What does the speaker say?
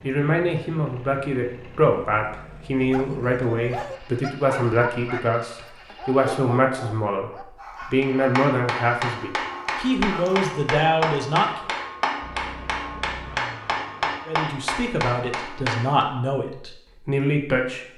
It reminded him of Blackie the Crow, but he knew right away that it wasn't Blackie because he was so much smaller, being not more than half as big. He who knows the Tao does not ready to speak about it does not know it. Nearly touched